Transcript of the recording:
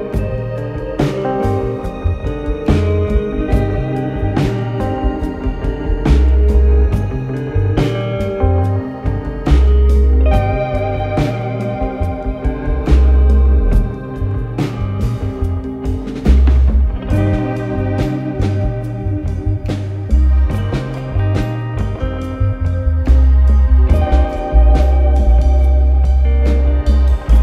(no speech)